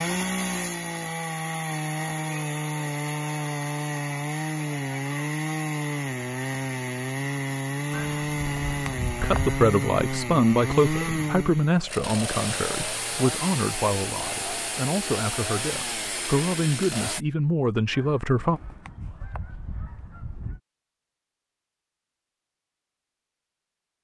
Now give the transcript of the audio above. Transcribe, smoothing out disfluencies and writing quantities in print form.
Cut the thread of life spun by Clotho. Hypermnestra, on the contrary, was honored while alive, and also after her death, for loving goodness even more than she loved her father.